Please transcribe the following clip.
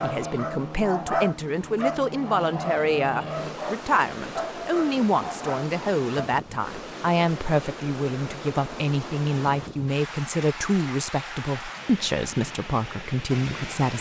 has been compelled to enter into a little involuntary, retirement. Only once during the whole of that time. I am perfectly willing to give up anything in life you may consider too respectable. Cheers, Mr. Parker continued with satisfaction.